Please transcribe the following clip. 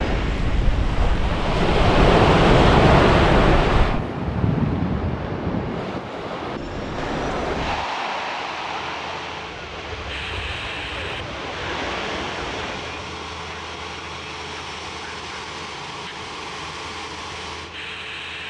(no speech)